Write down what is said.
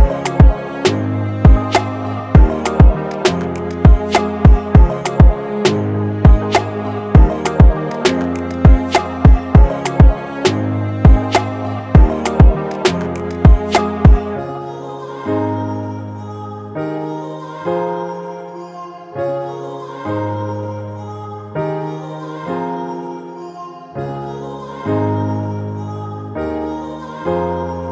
(no speech)